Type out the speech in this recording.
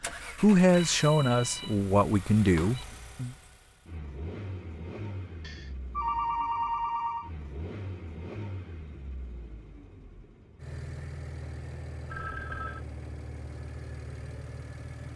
who has shown us what we can do.